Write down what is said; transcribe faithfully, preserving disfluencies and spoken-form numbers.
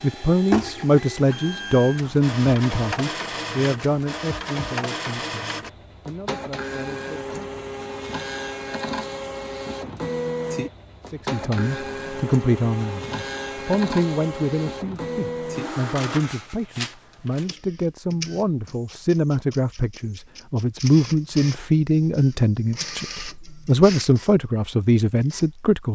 With ponies, motor sledges, dogs and men parties, we have done an excellent day at Saint Paul. Another place then is the sixty tons to complete our marathon. Ponting went within a few feet and by dint of patience managed to get some wonderful cinematograph pictures of its movements in feeding and tending its chick, as well as some photographs of these events at critical